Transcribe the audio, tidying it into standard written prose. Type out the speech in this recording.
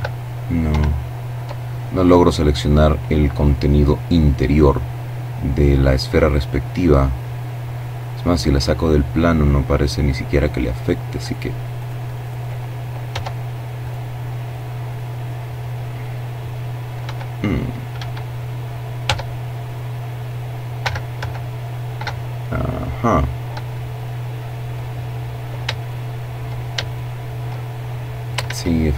No logro seleccionar el contenido interior de la esfera respectiva. Es más, si la saco del plano no parece ni siquiera que le afecte, así que ajá. Sí,